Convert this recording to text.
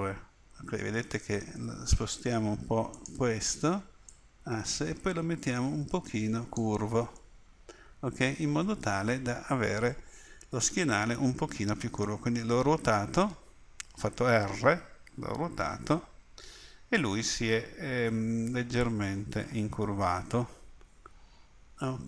Ok, vedete che spostiamo un po' questo asse e poi lo mettiamo un pochino curvo, ok, in modo tale da avere lo schienale un pochino più curvo. Quindi l'ho ruotato, ho fatto R, l'ho ruotato e lui si è leggermente incurvato. Ok,